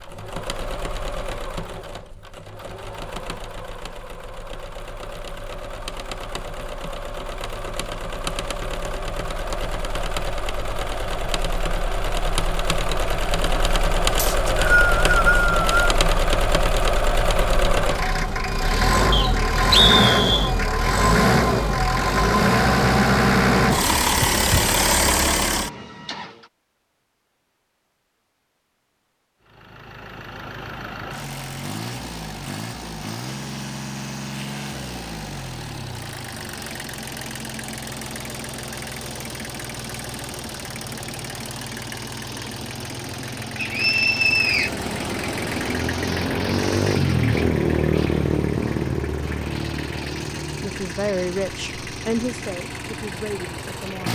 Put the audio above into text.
Very rich, and his face, which is radiant at the morning.